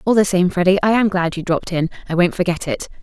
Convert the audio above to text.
All the same, Freddie, I am glad you dropped in. I won't forget it.